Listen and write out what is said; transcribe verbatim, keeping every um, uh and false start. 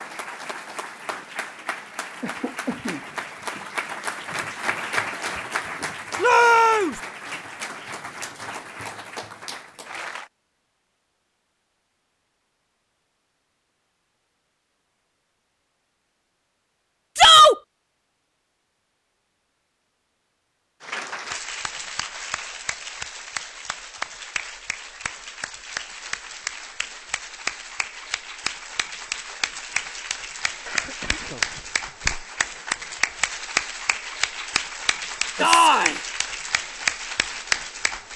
Die!